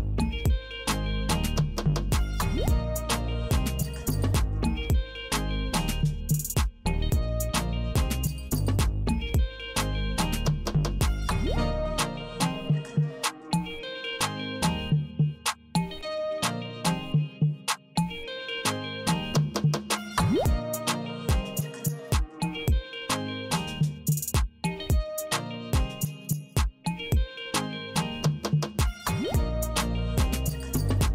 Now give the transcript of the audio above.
(no speech)